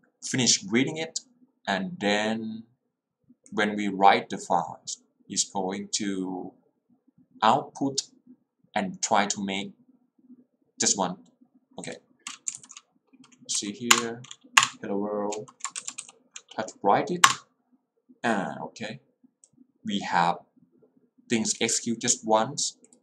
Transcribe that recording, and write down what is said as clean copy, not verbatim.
finish reading it, and then when we write the files, it's going to output and try to make just one. Okay, see here, hello world, have to write it. Okay, we have things execute just once.